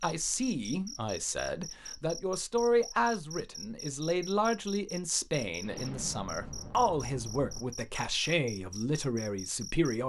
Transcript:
"I see," I said, "that your story as written is laid largely in Spain in the summer. All his work with the cachet of literary superiority